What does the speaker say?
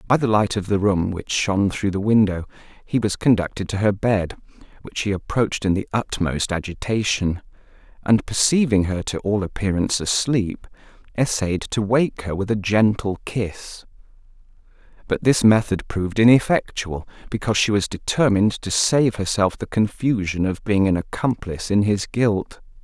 By the light of the room which shone through the window, he was conducted to her bed, which he approached in the utmost agitation, and perceiving her to all appearance asleep, essayed to wake her with a gentle kiss. But this method proved ineffectual, because she was determined to save herself the confusion of being an accomplice in his guilt.